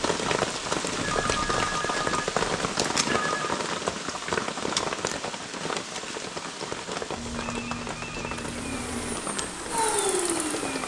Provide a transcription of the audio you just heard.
(no speech)